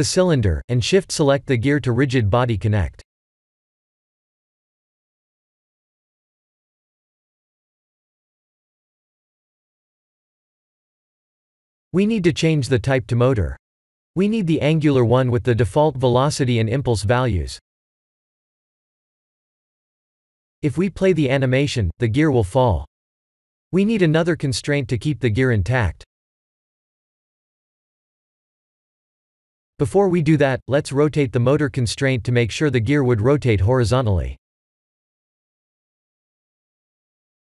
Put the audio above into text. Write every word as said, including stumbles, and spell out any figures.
the cylinder, and shift-select the gear to rigid body connect. We need to change the type to motor. We need the angular one with the default velocity and impulse values. If we play the animation, the gear will fall. We need another constraint to keep the gear intact. Before we do that, let's rotate the motor constraint to make sure the gear would rotate horizontally.